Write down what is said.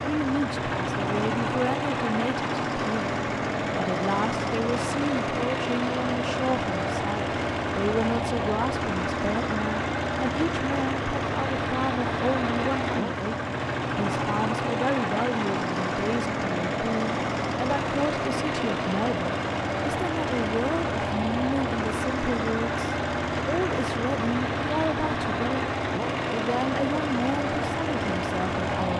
In winter's they were regretted and made to disappear, but at last they were seen approaching along the shore from the south. They were not so grasping as Birdman, and each man kept out a farm of only 100 acres. These farms were very valuable in the days of the Lampoon, and are called the city of Melbourne. Is there not a word of meaning in the simple words? All is ready, we are about to go. But then a young man presented himself at our